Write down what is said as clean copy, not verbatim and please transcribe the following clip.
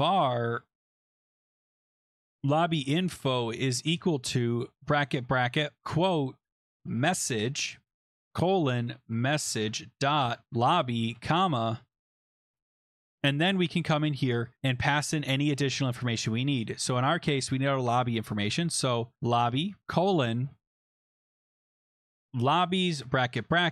var lobby info is equal to bracket quote message message dot lobby comma, and then we can come in here and pass in any additional information we need. So in our case, we need our lobby information. So lobby lobbies bracket